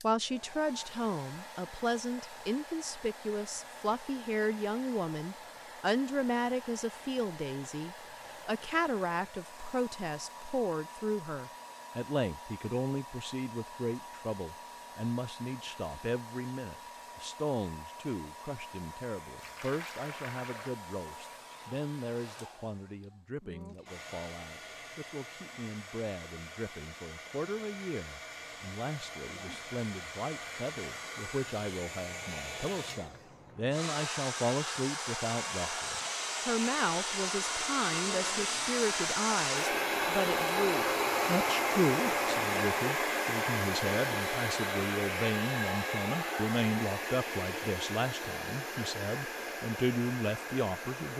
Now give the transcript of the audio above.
While she trudged home, a pleasant, inconspicuous, fluffy-haired young woman, undramatic as a field daisy, a cataract of protest poured through her. At length he could only proceed with great trouble, and must needs stop every minute. The stones, too, crushed him terribly. First I shall have a good roast, then there is the quantity of dripping that will fall out, which will keep me in bread and dripping for a quarter of a year. And lastly, the splendid white feathers with which I will have my pillow stuffed. Then I shall fall asleep without rustling. Her mouth was as kind as her spirited eyes, but it drooped. That's true, said Richard, shaking his head and passively obeying Montana. Remained locked up like this last time, he said, until you left the opera to